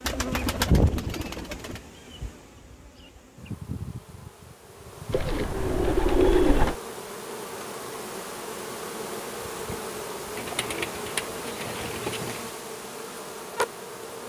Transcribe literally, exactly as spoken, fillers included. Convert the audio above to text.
(no speech)